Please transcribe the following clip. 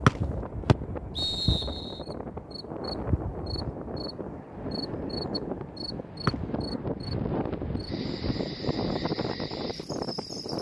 (no speech)